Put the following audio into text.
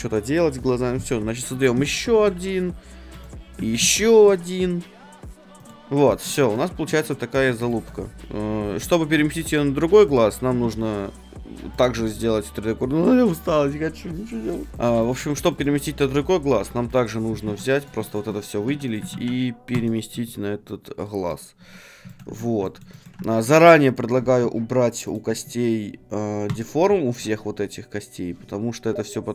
что-то делать глазами. Все, значит, создаем еще один. И еще один. Вот, все, у нас получается такая залупка. Чтобы переместить ее на другой глаз, нам нужно также сделать 3D-координаты. Я устал, не хочу ничего делать. В общем, чтобы переместить на другой глаз, нам также нужно взять, просто вот это все выделить и переместить на этот глаз. Вот. Заранее предлагаю убрать у костей деформ, у всех вот этих костей, потому что это все